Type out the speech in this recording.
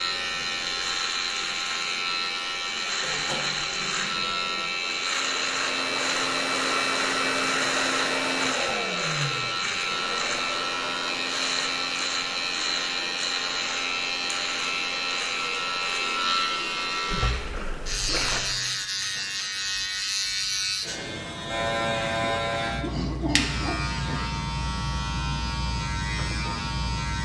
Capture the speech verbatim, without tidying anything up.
(no speech)